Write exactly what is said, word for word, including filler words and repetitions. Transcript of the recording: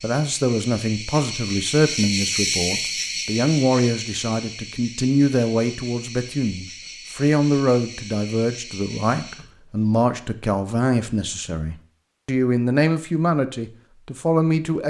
But as there was nothing positively certain in this report, the young warriors decided to continue their way towards Bethune, free on the road to diverge to the right and march to Calvin if necessary. You, in the name of humanity, to follow me to